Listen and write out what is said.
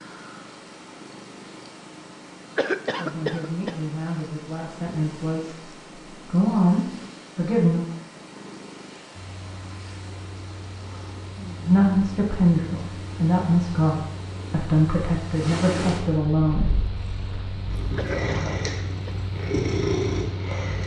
Neatly rounded his last sentence was, "Go on, forgive me." Not Mr. Pendrell, and not Miss Garth. Left unprotected, never trusted alone.